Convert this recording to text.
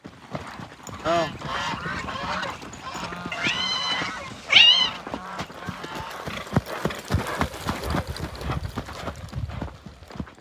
(no speech)